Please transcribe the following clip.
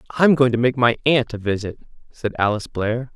"I'm going to make my aunt a visit," said Alice Blair.